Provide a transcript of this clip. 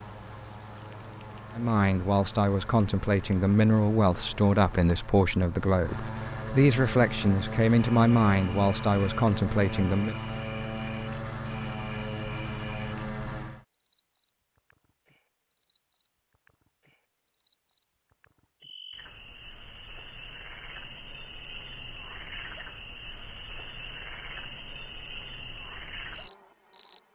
My mind whilst I was contemplating the mineral wealth stored up in this portion of the globe. These reflections came into my mind whilst I was contemplating the